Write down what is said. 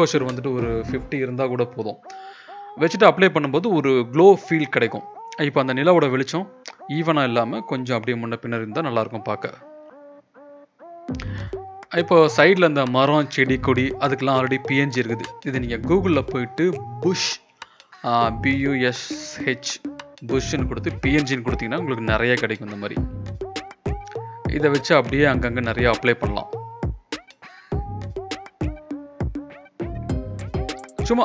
Exposure வந்துட்டு ஒரு 50 இருந்தால் கூட போதும். வச்சுட்டு அப்ளை பண்ணும்போது ஒரு க்ளோ ஃபீல் கிடைக்கும். இப்போ அந்த நிலவோட வெளிச்சம் ஈவனாக இல்லாமல் கொஞ்சம் அப்படியே முன்ன பின்னர் இருந்தால் நல்லாயிருக்கும் பார்க்க. இப்போ சைடில் இந்த மரம் செடி கொடி அதுக்கெலாம் ஆல்ரெடி பிஎன்ஜி இருக்குது. இது நீங்கள் கூகுளில் போயிட்டு புஷ் BUSH புஷ்ன்னு கொடுத்து பிஎன்ஜின்னு கொடுத்தீங்கன்னா உங்களுக்கு நிறைய கிடைக்கும். இந்த மாதிரி இதை வச்சு அப்படியே அங்கங்கே நிறைய அப்ளை பண்ணலாம். சும்மா